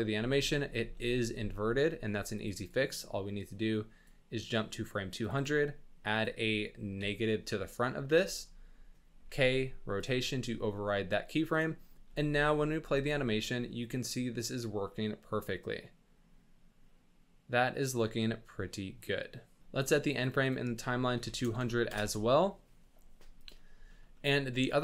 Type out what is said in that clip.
The animation, it is inverted, and that's an easy fix. All we need to do is jump to frame 200, add a negative to the front of this, K rotation to override that keyframe, and now when we play the animation, you can see this is working perfectly. That is looking pretty good. Let's set the end frame in the timeline to 200 as well. And the other